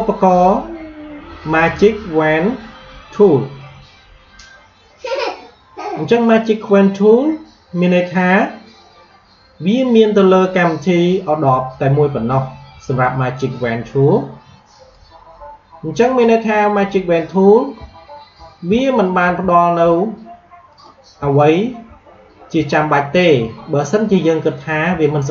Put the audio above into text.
อุปกรณ์ magic wand tool จัง magic wand tool มีในค่าวิเมียนตัวเลอกรรมที่เอาดอกแต่มวยปนนอกสำหรับ magic wand tool จังมีในค่า magic wand tool วิมันบานพอเราเอาไว้จีจำบัตเต้เบอร์สันจียังกระท้าวิมันส